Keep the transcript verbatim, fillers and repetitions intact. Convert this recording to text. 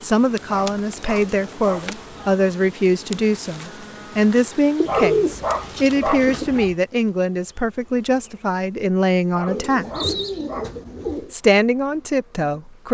Some of the colonists paid their quota, others refused to do so, and this being the case, it appears to me that England is perfectly justified in laying on a tax. Standing on tiptoe,